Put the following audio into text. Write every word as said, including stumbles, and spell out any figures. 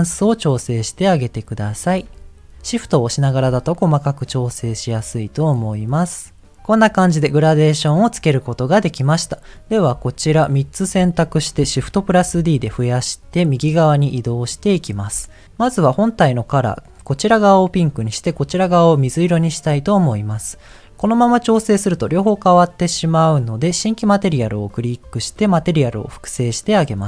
ンスを調整してあげてください。シフトを押しながらだと細かく調整しやすいと思います。こんな感じでグラデーションをつけることができました。ではこちらみっつ選択してシフトプラス ディー で増やして右側に移動していきます。まずは本体のカラー、こちら側をピンクにしてこちら側を水色にしたいと思います。このまま調整すると両方変わってしまうので新規マテリアルをクリックしてマテリアルを複製してあげます。